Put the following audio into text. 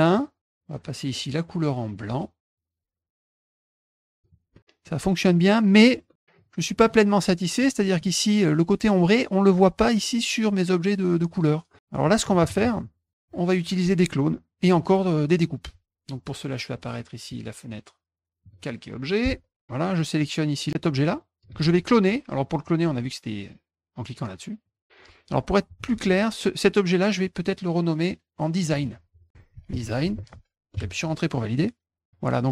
On va passer ici la couleur en blanc. Ça fonctionne bien, mais je ne suis pas pleinement satisfait, c'est-à-dire qu'ici, le côté ombré, on ne le voit pas ici sur mes objets de couleur. Alors là, ce qu'on va faire, on va utiliser des clones et encore des découpes. Donc pour cela, je fais apparaître ici la fenêtre calquer objet. Voilà, je sélectionne ici cet objet-là, que je vais cloner. Alors pour le cloner, on a vu que c'était en cliquant là-dessus. Alors pour être plus clair, cet objet-là, je vais peut-être le renommer en design. Design, j'appuie sur Entrée pour valider. Voilà, donc